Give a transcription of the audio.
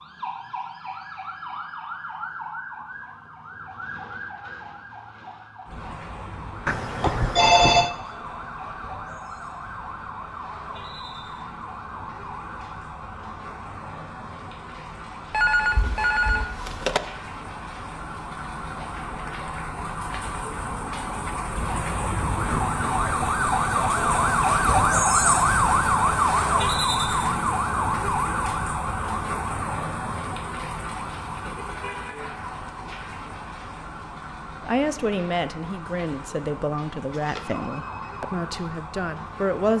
I asked what he meant, and he grinned and said they belonged to the rat family. Not to have done, for it was